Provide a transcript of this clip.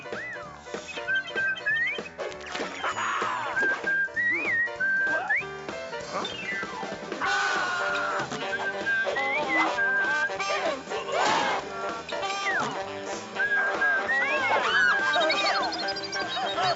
(no speech)